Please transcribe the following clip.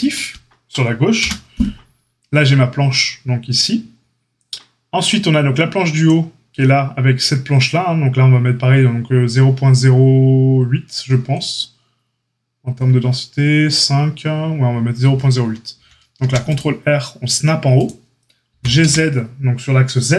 actif sur la gauche. Là, j'ai ma planche, donc ici. Ensuite, on a donc la planche du haut qui est là avec cette planche-là. Hein. Donc là, on va mettre pareil, donc 0.08, je pense. En termes de densité, 5, ouais, on va mettre 0.08. Donc là, CTRL R, on snap en haut. GZ, donc sur l'axe Z.